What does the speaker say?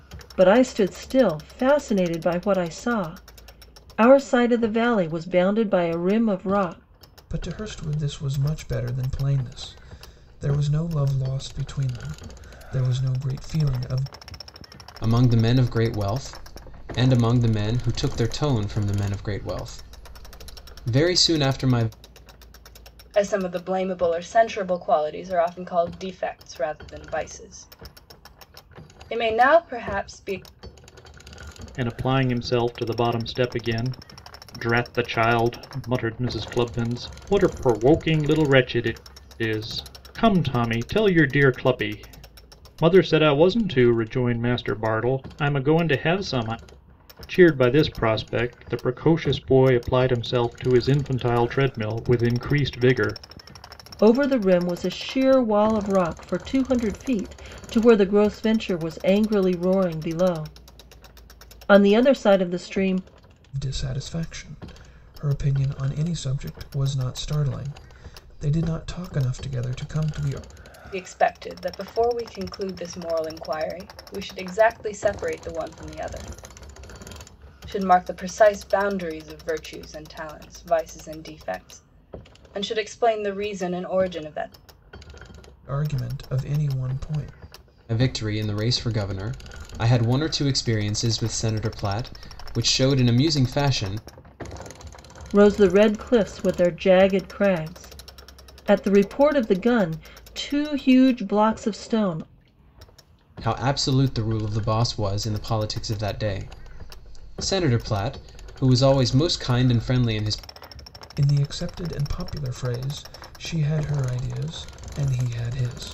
But I stood still, fascinated by what I saw. Our side of the valley was bounded by a rim of rock. But to Hurstwood this was much better than plainness. There was no love lost between them. There was no great feeling of... Among the men of great wealth, and among the men who took their tone from the men of great wealth. Very soon after my... As some of the blamable or censurable qualities are often called defects rather than vices. It may now perhaps be... And applying himself to the bottom step again, "Drat the child," muttered Mrs. Clubkins. "What a provoking little wretched it is. Come, Tommy, tell your dear Cluppy." "Mother said I wasn't to," rejoined Master Bartle. "I'm a-going to have some." Cheered by this prospect, the precocious boy applied himself to his infantile treadmill with increased vigor. Over the rim was a sheer wall of rock for 200 feet to where the Gros Ventre was angrily roaring below. On the other side of the stream... Dissatisfaction. Her opinion on any subject was not startling. They did not talk enough together to come to the... We expected that before we conclude this moral inquiry, we should exactly separate the one from the other. Should mark the precise boundaries of virtues and talents, vices and defects, and should explain the reason and origin of that argument of any one point. A victory in the race for governor, I had 1 or 2 experiences with Senator Platt, which showed in amusing fashion rose the red cliffs with their jagged crags. At the report of the gun, 2 huge blocks of stone. How absolute the rule of the boss was in the politics of that day. Senator Platt, who was always most kind and friendly in his... In the accepted and popular phrase, she had her ideas, and he had his.